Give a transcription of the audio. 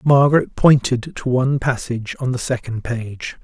Margaret pointed to one passage on the second page.